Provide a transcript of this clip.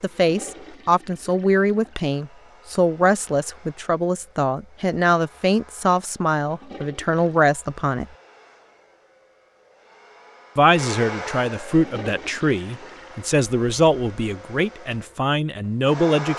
The face, often so weary with pain, so restless with troublous thought, had now the faint, soft smile of eternal rest upon it. Advises her to try the fruit of that tree, and says the result will be a great and fine and noble education.